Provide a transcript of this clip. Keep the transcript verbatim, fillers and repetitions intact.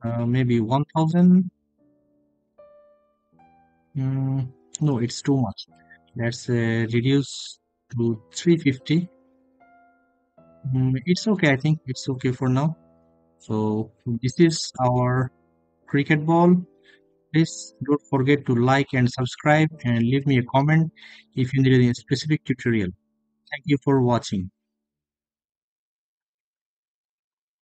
Uh, maybe one thousand. Mm, no, it's too much. Let's uh, reduce to three fifty. Mm, it's okay. I think it's okay for now. So this is our cricket ball. Please don't forget to like and subscribe and leave me a comment if you need any specific tutorial. Thank you for watching.